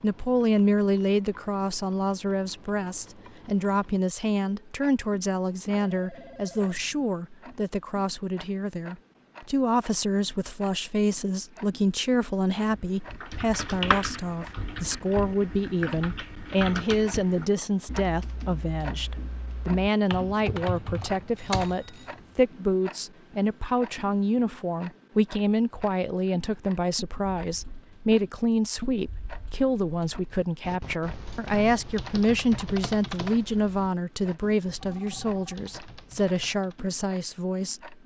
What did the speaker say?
Napoleon merely laid the cross on Lázarev's breast, and dropping his hand turned toward Alexander as though sure that the cross would adhere there. Two officers with flushed faces, looking cheerful and happy, passed by Rostóv. The score would be even, and his and the Disant's death avenged. The man in the light wore a protective helmet, thick boots, and a pouch-hung uniform. We came in quietly and took them by surprise, made a clean sweep, killed the ones we couldn't capture. I ask your permission to present the Legion of Honor to the bravest of your soldiers," said a sharp, precise voice.